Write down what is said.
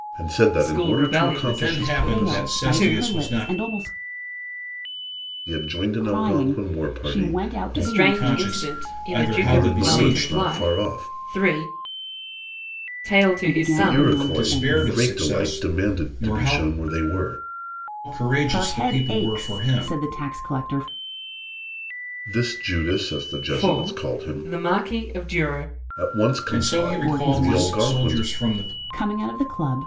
and said that in order to accomplish his plans, he had joined an Algonquin war party. She went out to not far off. 3. Tale to his son. The Iroquois, with great delight, demanded to be shown where they were. How courageous the people were for him, said the tax collector. This Judas, as the Jesuits called him, the Marquis of Jura, at once complied with the Algonquins. Coming out of the club,